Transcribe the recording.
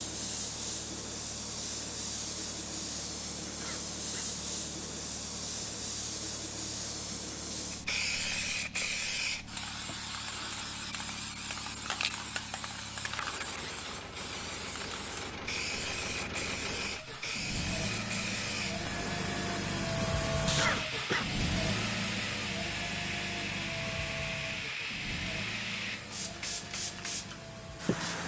(no speech)